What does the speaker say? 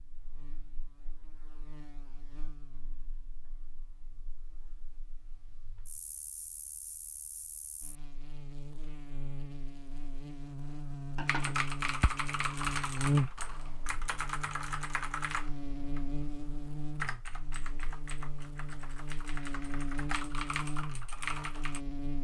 (no speech)